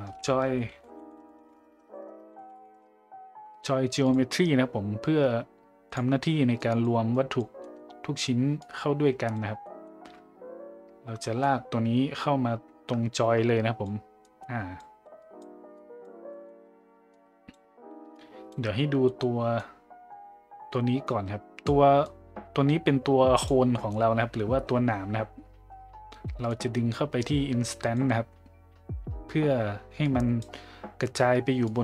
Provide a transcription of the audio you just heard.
Joy Geometry นะผมเพื่อทำหน้าที่ในการรวมวัตถุทุกชิ้นเข้าด้วยกันนะครับเราจะลากตัวนี้เข้ามาตรงจอยเลยนะผมเดี๋ยวให้ดูตัวนี้ก่อนครับตัวนี้เป็นตัวโคนของเรานะครับหรือว่าตัวหนามนะครับเราจะดึงเข้าไปที่ Instance นะครับเพื่อให้มันกระจายไปอยู่บน